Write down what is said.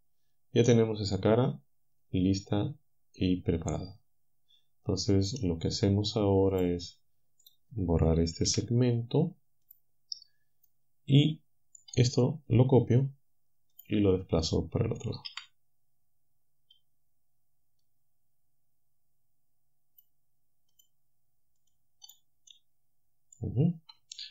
Ya tenemos esa cara lista y preparada. Entonces lo que hacemos ahora es borrar este segmento y esto lo copio y lo desplazo para el otro lado.